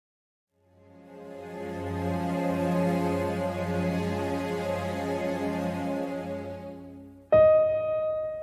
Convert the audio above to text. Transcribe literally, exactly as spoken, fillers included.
(no speech)